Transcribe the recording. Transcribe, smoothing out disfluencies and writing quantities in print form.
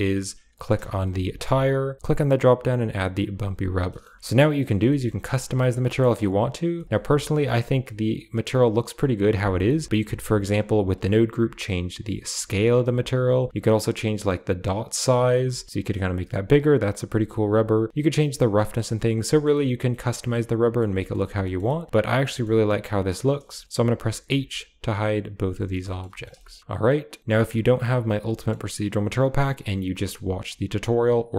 is click on the tire, click on the drop down and add the bumpy rubber. So now what you can do is you can customize the material if you want to. Now personally, I think the material looks pretty good how it is, but you could, for example, with the node group, change the scale of the material. You could also change like the dot size. So you could kind of make that bigger. That's a pretty cool rubber. You could change the roughness and things. So really you can customize the rubber and make it look how you want, but I actually really like how this looks. So I'm going to press H to hide both of these objects. All right. Now, if you don't have my Ultimate Procedural Material Pack and you just watch the tutorial,